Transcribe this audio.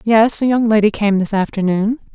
Yes, a young lady came this afternoon.